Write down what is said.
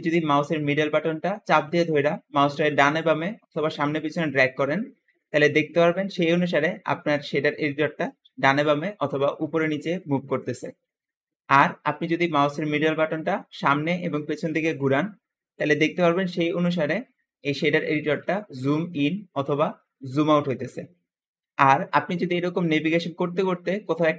যদি মাউসের মিডল বাটনটা চাপ দিয়ে ধরে মাউসটা ডানে বামে অথবা সামনে পিছনে ড্র্যাগ করেন তাহলে দেখতে পারবেন সেই অনুসারে আপনার শেডার এডিটরটা ডানে বামে অথবা উপরে নিচে মুভ করতেছে। আর আপনি যদি মাউসের মিডল বাটনটা সামনে এবং পেছন দিকে ঘুরান তাহলে দেখতে পারবেন সেই অনুসারে এই শেডার এডিটরটা জুম ইন অথবা জুম আউট হইতেছে। আর আপনি যদি এরকম নেভিগেশন করতে করতে কোথাও